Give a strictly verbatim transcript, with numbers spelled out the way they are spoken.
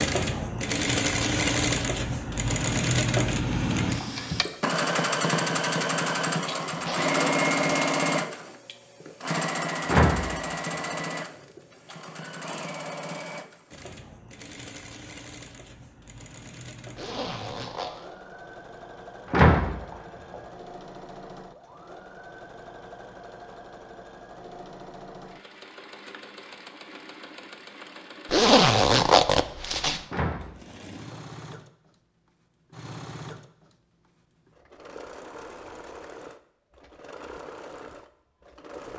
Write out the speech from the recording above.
(no speech)